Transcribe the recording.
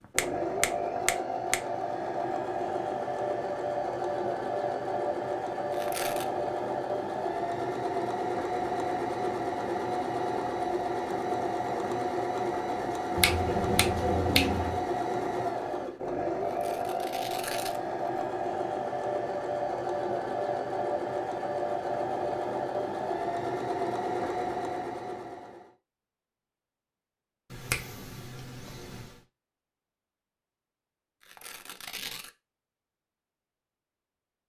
(no speech)